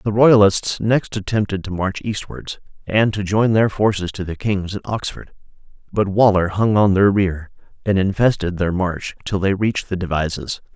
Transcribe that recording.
The Royalists next attempted to march eastwards, and to join their forces to the King's at Oxford, but Waller hung on their rear, and infested their march till they reached the Devizes.